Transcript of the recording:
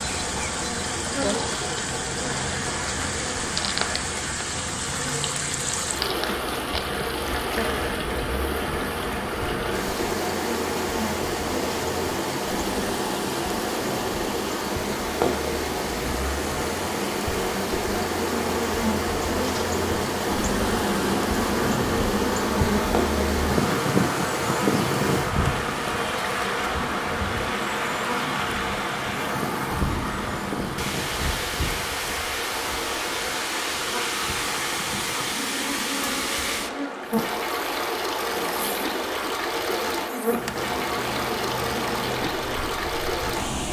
(no speech)